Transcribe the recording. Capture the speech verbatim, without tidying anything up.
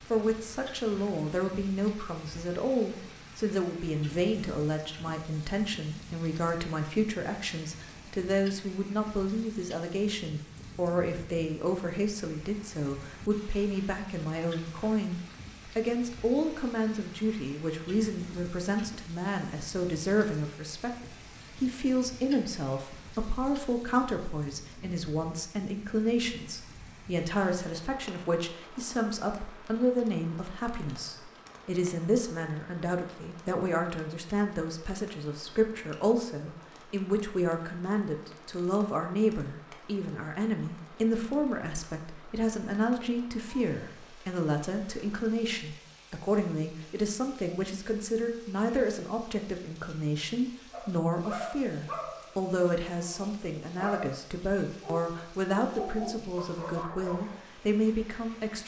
For with such a law there would be no promises at all, since it would be in vain to allege my intention in regard to my future actions to those who would not believe this allegation, or if they over hastily did so, would pay me back in my own coin. Against all the commands of duty which reason represents to man as so deserving of respect, he feels in himself a powerful counterpoise in his wants and inclinations, the entire satisfaction of which he sums up under the name of happiness. It is in this manner, undoubtedly, that we are to understand those passages of Scripture also, in which we are commanded to love our neighbour, even our enemy. In the former aspect it has an analogy to fear, in the latter to inclination. Accordingly, it is something which is considered neither as an object of inclination nor of fear, although it has something analogous to both, or without the principles of a good will, they may become extremely